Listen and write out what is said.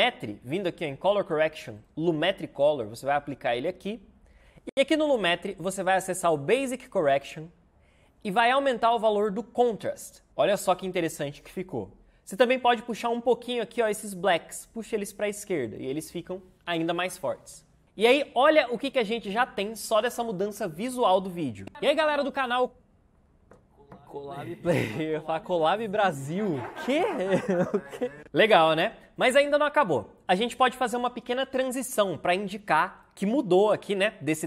Lumetri, vindo aqui em Color Correction, Lumetri Color, você vai aplicar ele aqui. E aqui no Lumetri, você vai acessar o Basic Correction e vai aumentar o valor do Contrast. Olha só que interessante que ficou. Você também pode puxar um pouquinho aqui, ó, esses blacks, puxa eles para a esquerda e eles ficam ainda mais fortes. E aí, olha o que a gente já tem só dessa mudança visual do vídeo. E aí, galera do canal... Collab Play, eu ia falar Collab Brasil. Quê? Legal, né? Mas ainda não acabou. A gente pode fazer uma pequena transição para indicar que mudou aqui, né, desse